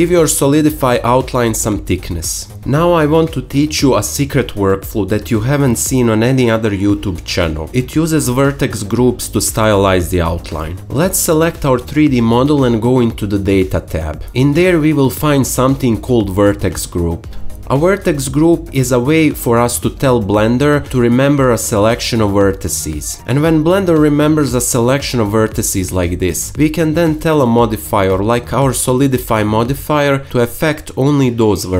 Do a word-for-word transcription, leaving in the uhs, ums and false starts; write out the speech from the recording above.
Give your Solidify outline some thickness. Now I want to teach you a secret workflow that you haven't seen on any other YouTube channel. It uses vertex groups to stylize the outline. Let's select our three D model and go into the Data tab. In there we will find something called vertex group. A vertex group is a way for us to tell Blender to remember a selection of vertices. And when Blender remembers a selection of vertices like this, we can then tell a modifier like our Solidify modifier to affect only those vertices.